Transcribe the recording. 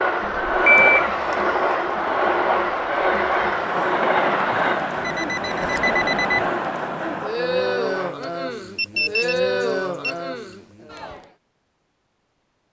(no speech)